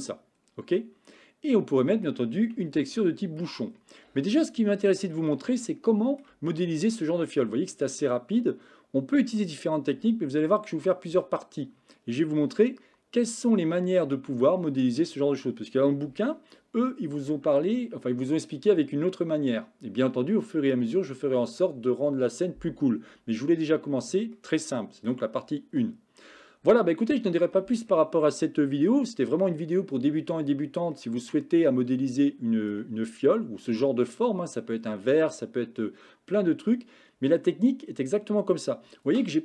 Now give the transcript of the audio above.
ça. Ok ? Et on pourrait mettre, bien entendu, une texture de type bouchon. Mais déjà, ce qui m'intéressait de vous montrer, c'est comment modéliser ce genre de fiole. Vous voyez que c'est assez rapide. On peut utiliser différentes techniques, mais vous allez voir que je vais vous faire plusieurs parties. Et je vais vous montrer quelles sont les manières de pouvoir modéliser ce genre de choses. Parce que dans le bouquin, eux, ils vous ont parlé, enfin, ils vous ont expliqué avec une autre manière. Et bien entendu, au fur et à mesure, je ferai en sorte de rendre la scène plus cool. Mais je voulais déjà commencer très simple. C'est donc la partie 1. Voilà, bah écoutez, je n'en dirai pas plus par rapport à cette vidéo. C'était vraiment une vidéo pour débutants et débutantes si vous souhaitez à modéliser une fiole ou ce genre de forme. Ça peut être un verre, ça peut être plein de trucs. Mais la technique est exactement comme ça. Vous voyez que j'ai